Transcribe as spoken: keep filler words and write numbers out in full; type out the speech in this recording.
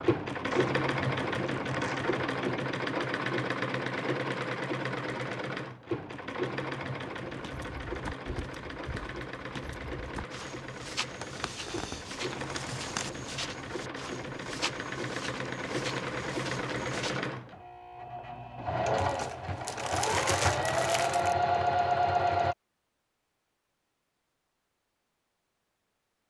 (no speech)